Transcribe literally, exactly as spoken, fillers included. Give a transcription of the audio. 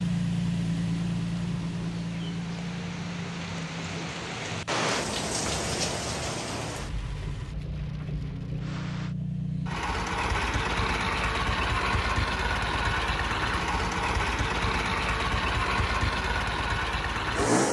(no speech)